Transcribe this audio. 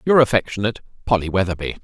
Your affectionate Polly Weatherby.